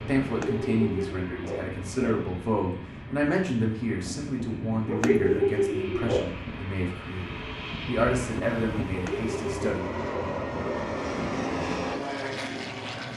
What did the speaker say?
pamphlet containing these renderings had a considerable vogue, and I mentioned them here simply to warn the reader against the impression he may have created. The artist had evidently made a hasty study